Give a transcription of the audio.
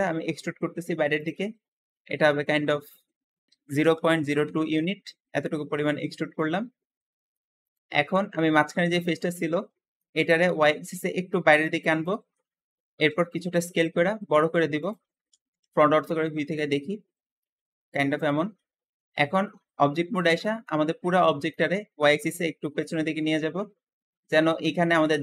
আমি এক্সট্রুড করতেছি বাইরের দিকে, এটা হবে কাইন্ড অফ 0.02 ইউনিট, এতটুকু পরিমাণ এক্সট্রুড করলাম। এখন আমি মাঝখানে যে ফেসটা ছিল এটারে ওয়াই অ্যাক্সিসে একটু বাইরের দিকে আনবো, এরপর কিছুটা স্কেল করে বড় করে দিব। ফ্রন্ট অর্থোগ্রাফিক ভিউ থেকে দেখি কাইন্ড অফ এমন। এখন অবজেক্ট মোড আইসা আমাদের পুরো অবজেক্টটারে ওয়াই অ্যাক্সিসে একটু পেছনের দিকে নিয়ে যাব, যেন এখানে আমাদের